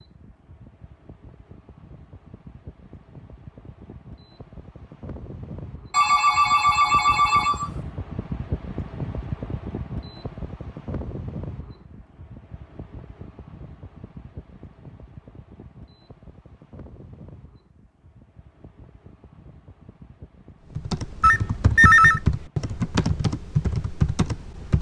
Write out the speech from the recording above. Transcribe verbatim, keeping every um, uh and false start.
(no speech)